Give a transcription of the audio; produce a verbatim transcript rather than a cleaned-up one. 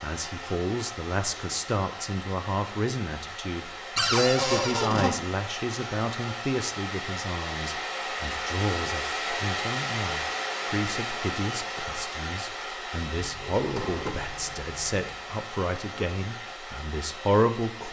As he falls, the Lascar starts into a half-risen attitude, glares with his eyes, lashes about him fiercely with his arms, and draws a phantom laugh, crease of hideous customs, and this horrible bedstead set upright again, and this horrible